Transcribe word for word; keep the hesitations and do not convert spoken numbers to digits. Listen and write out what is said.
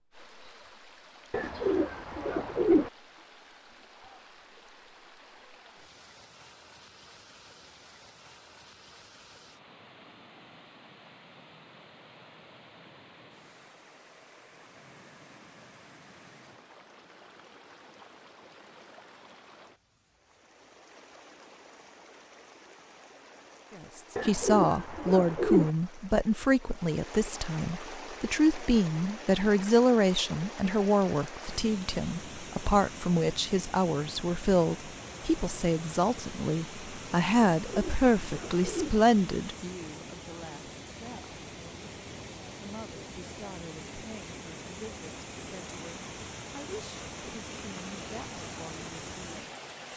She saw Lord Combe but infrequently at this time, the truth being that her exhilaration and her war work fatigued him, apart from which his hours were filled, people say exultantly, "I had a perfectly splendid view of the last step." Her mother, whose daughter was paying her a visit, said to her, "I wish it had seemed better while you were here."